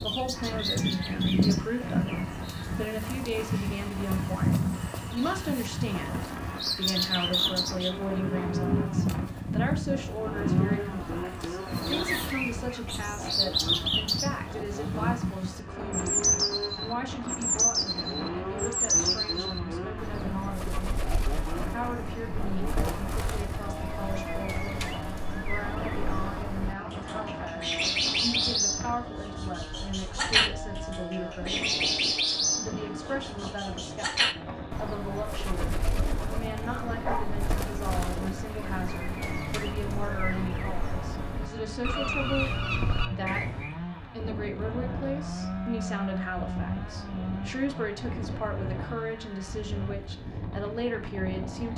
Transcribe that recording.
The whole plan was open to him, and he approved of it. But in a few days he began to be unquiet. "You must understand," began Childish roughly, avoiding Graham's eyes, "that our social order is very complex. Things have come to such a pass that, in fact, it is advisable to seclude you. Why should he be brought to him and be looked at strangely and spoken of an honor?" Howard appeared beneath her, and quickly across the polished forehead, the brow, the eye, and the mouth of Halifax indicated a powerful intellect and an exquisite sense of the ludicrous. But the expression was that of a skeptic, of a voluptuary, of a man not likely to mention his all in a single hazard, or to be a martyr in any cause. "Is it a social trouble, that, in the great railway place?" And he sounded Halifax. Shrewsbury took his part with a courage and decision which, at a later period, seemed